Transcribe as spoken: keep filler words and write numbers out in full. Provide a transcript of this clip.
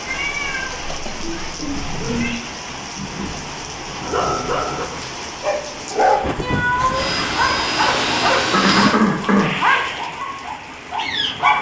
(no speech)